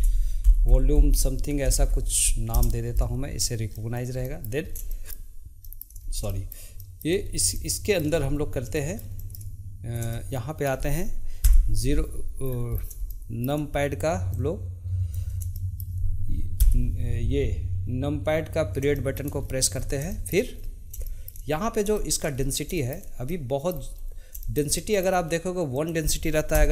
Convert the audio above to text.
Volume something ऐसा कुछ नाम दे देता हूँ मैं, इसे रिकॉग्नाइज रहेगा। देन सॉरी ये इसके अंदर हम लोग करते हैं, यहाँ पे आते हैं 0 नम पैड का हम लोग ये नम पैड का पीरियड बटन को प्रेस करते हैं। फिर यहाँ पे जो इसका डेंसिटी है, अभी बहुत डेंसिटी अगर आप देखोगे 1 डेंसिटी रहता है,